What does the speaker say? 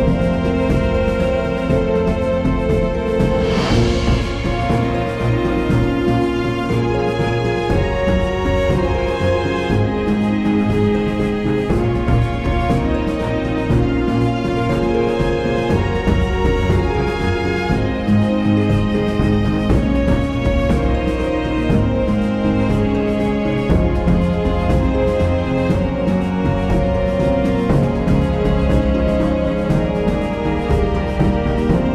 (no speech)